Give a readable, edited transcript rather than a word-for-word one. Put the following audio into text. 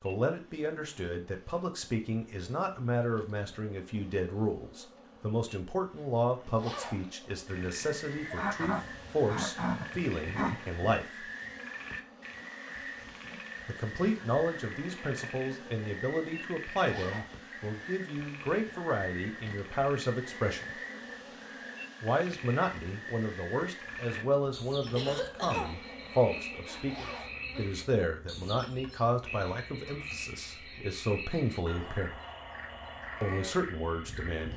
So let it be understood that public speaking is not a matter of mastering a few dead rules. The most important law of public speech is the necessity for truth, force, feeling, and life. The complete knowledge of these principles and the ability to apply them will give you great variety in your powers of expression. Why is monotony one of the worst as well as one of the most common faults of speakers? It is there that monotony caused by lack of emphasis is so painfully apparent. Only certain words demand